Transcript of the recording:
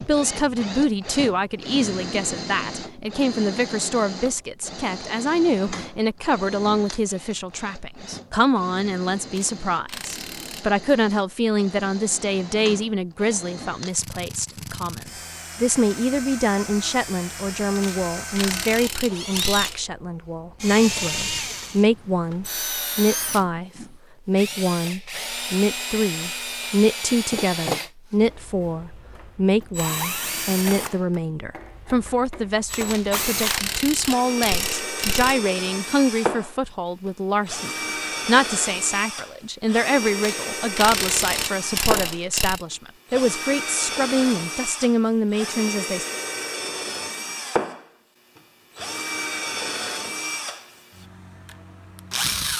Bill's coveted booty, too, I could easily guess at that. It came from the vicar's store of biscuits, kept, as I knew, in a cupboard along with his official trappings. Come on, and let's be surprised. But I could not help feeling that on this day of days, even a grizzly felt misplaced and common. This may either be done in Shetland or German wool, and is very pretty in black Shetland wool. 9th row. Make 1, knit 5, make 1, knit 3, knit 2 together, knit 4, make 1, and knit the remainder. From 4th, the vestry window projected 2 small legs, gyrating, hungry for foothold with larceny. Not to say sacrilege, in their every wriggle, a godless sight for a support of the establishment. There was great scrubbing and dusting among the matrons as they...